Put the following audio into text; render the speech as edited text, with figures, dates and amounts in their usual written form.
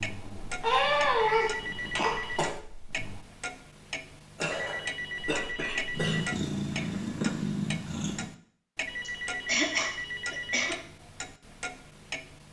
(no speech)